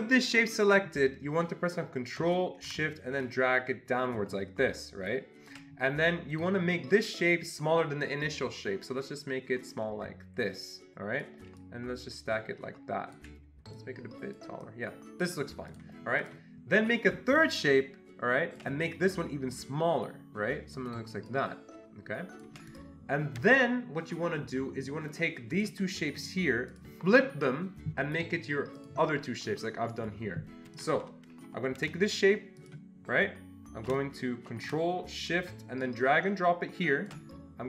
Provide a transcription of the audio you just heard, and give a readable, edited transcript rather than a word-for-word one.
With this shape selected, you want to press on Control, Shift, and then drag it downwards like this, right? And then you want to make this shape smaller than the initial shape. So let's just make it small like this, all right? And let's just stack it like that. Let's make it a bit taller. Yeah, this looks fine, all right? Then make a third shape, all right? And make this one even smaller, right? Something that looks like that, okay? And then what you want to do is you want to take these two shapes here, flip them, and make it your other two shapes like I've done here. So I'm going to take this shape, right? I'm going to Control, Shift, and then drag and drop it here. I'm